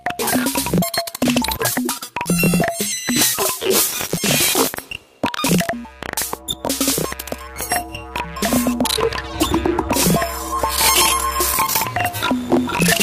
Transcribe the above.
(no speech)